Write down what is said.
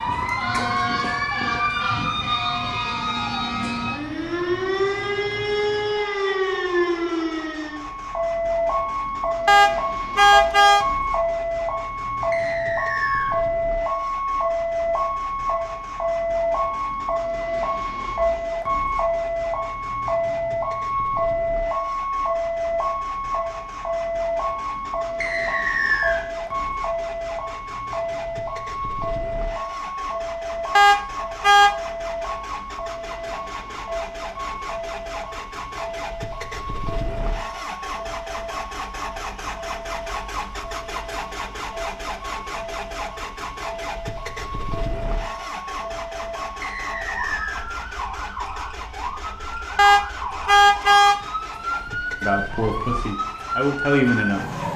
About 4 pussy. I will tell you in a note.